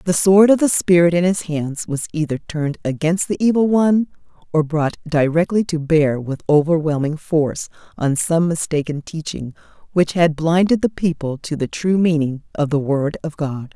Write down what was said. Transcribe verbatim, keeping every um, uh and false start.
The sword of the Spirit in his hands was either turned against the evil one or brought directly to bear with overwhelming force on some mistaken teaching which had blinded the people to the true meaning of the Word of God.